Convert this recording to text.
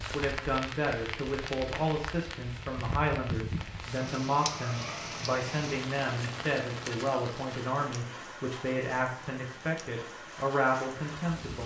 would have done better to withhold all assistance from the Highlanders than to mock them by sending them instead of the well-appointed army which they had asked and expected, a rabble contemptible